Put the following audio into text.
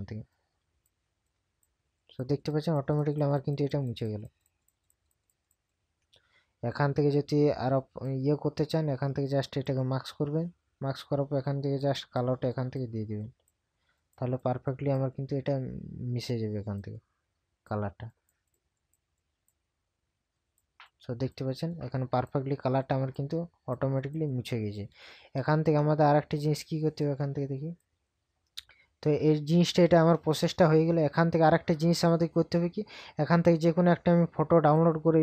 থেকে। সো দেখতে পাচ্ছেন অটোমেটিকলি আমার কিন্তু এটা মুছে গেল। এখান থেকে যদি আরও ইয়ে করতে চান, এখান থেকে জাস্ট এটাকে মার্কস করবেন, মার্কস করার পর এখান থেকে জাস্ট কালারটা এখান থেকে দিয়ে দেবেন, তাহলে পারফেক্টলি আমার কিন্তু এটা মিশে যাবে এখান থেকে কালারটা। সো দেখতে পাচ্ছেন এখানে পারফেক্টলি কালারটা আমার কিন্তু অটোমেটিকলি মুছে গেছে। এখান থেকে আমাদের আরেকটা জিনিস কী করতে হবে, এখান থেকে দেখি। তো এই জিনিসটা এটা আমার প্রসেসটা হয়ে গেলে এখান থেকে আরেকটা জিনিস আমাদের করতে হবে কি, এখান থেকে যে কোনো একটা আমি ফটো ডাউনলোড করে